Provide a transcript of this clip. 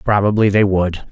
Probably they would.